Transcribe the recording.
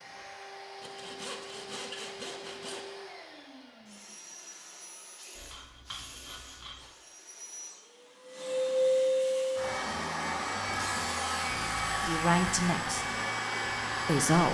Ranked next is all.